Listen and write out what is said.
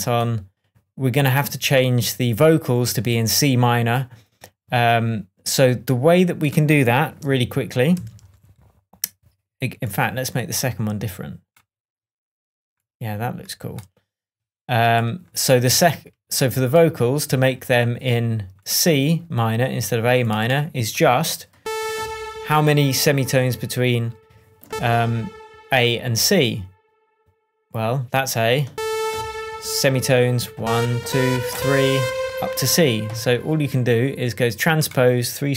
on, we're going to have to change the vocals to be in C minor. So the way that we can do that really quickly, in fact, let's make the second one different. Yeah, that looks cool. So for the vocals, to make them in C minor instead of A minor is just how many semitones between A and C. Well, that's A. Semitones 1, 2, 3 up to C. So all you can do is go transpose 3